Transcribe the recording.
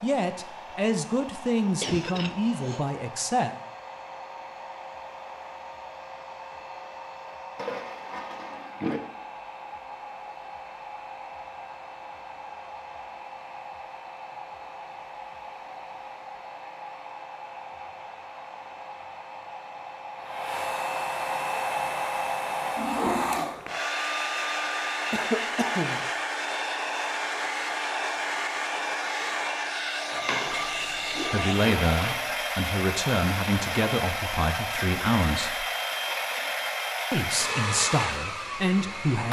Yet, as good things become evil by excess, her delay there, and her return having together occupied her 3 hours. Ace in style, and who had